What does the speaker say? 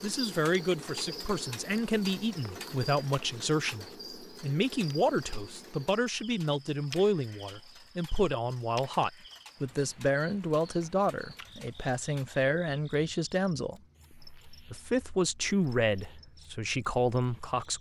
This is very good for sick persons and can be eaten without much exertion. In making water toast, the butter should be melted in boiling water and put on while hot. With this baron dwelt his daughter, a passing fair and gracious damsel. The fifth was too red, so she called him Coxcomb.